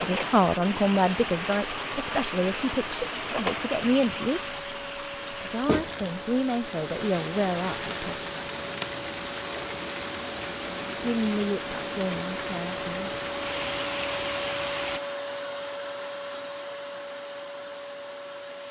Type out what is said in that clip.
It's hard on Comrade Vickers, especially if he takes such trouble to get me into it. But I think we may say that he'll wear out the pup. Grimly explained carefully.